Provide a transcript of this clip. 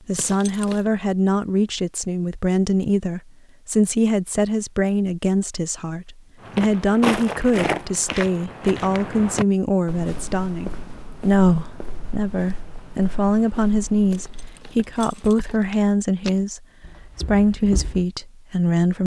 The sun, however, had not reached its noon with Brandon either, since he had set his brain against his heart, and had done what he could to stay the all-consuming orb at its dawning. No, never. And falling upon his knees, he caught both her hands in his, sprang to his feet, and ran from